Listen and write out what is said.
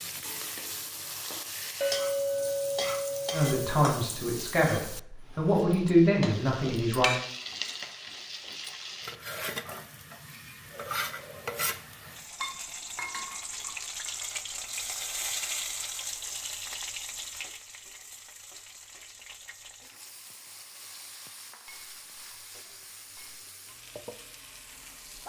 And at times to its scabbard. And what will you do then with nothing in his right?